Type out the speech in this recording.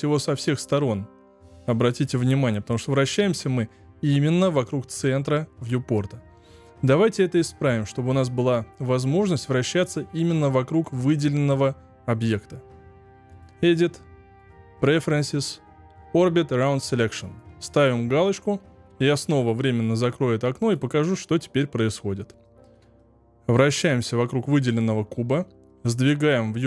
всего со всех сторон. Обратите внимание, потому что вращаемся мы именно вокруг центра вьюпорта. Давайте это исправим, чтобы у нас была возможность вращаться именно вокруг выделенного объекта. Edit, Preferences, Orbit Around Selection. Ставим галочку. Я снова временно закрою это окно и покажу, что теперь происходит. Вращаемся вокруг выделенного куба, сдвигаем